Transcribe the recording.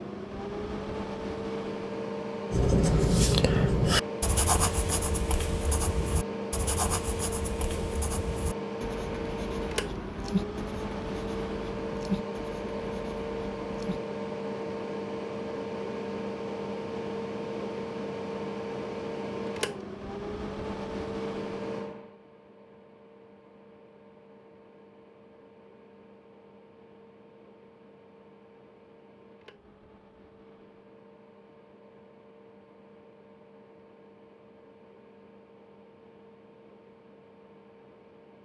(no speech)